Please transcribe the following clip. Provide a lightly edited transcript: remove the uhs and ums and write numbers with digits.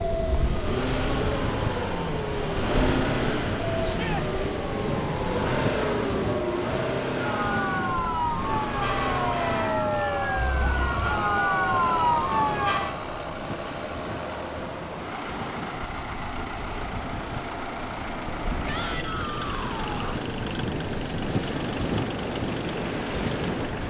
(no speech)